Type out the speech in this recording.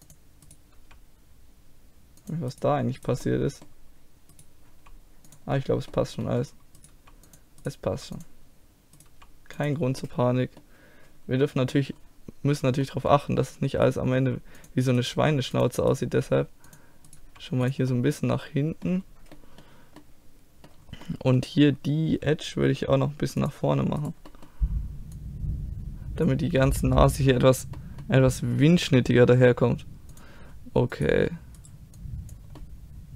Was da eigentlich passiert ist. Ah, ich glaube, es passt schon alles. Es passt schon. Kein Grund zur Panik. Wir müssen natürlich darauf achten, dass es nicht alles am Ende wie so eine Schweineschnauze aussieht. Deshalb schon mal hier so ein bisschen nach hinten. Und hier die Edge würde ich auch noch ein bisschen nach vorne machen. Damit die ganze Nase hier etwas windschnittiger daherkommt. Okay.